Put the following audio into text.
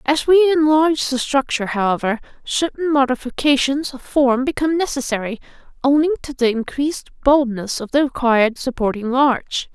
As we enlarge the structure, however, certain modifications of form become necessary, owing to the increased boldness of the required supporting arch.